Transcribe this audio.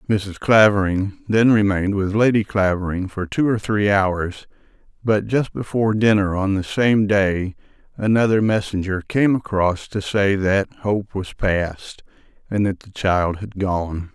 Mrs. Clavering then remained with Lady Clavering for 2 or 3 hours, but just before dinner on the same day, another messenger came across to say that hope was past and that the child had gone.